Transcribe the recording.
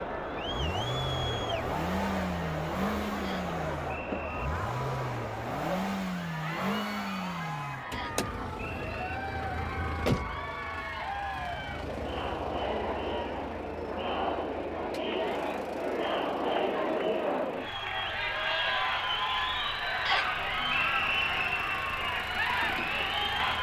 (no speech)